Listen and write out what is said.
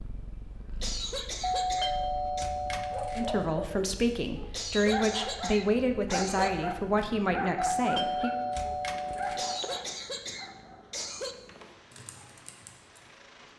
Interval from speaking, during which they waited with anxiety for what he might next say.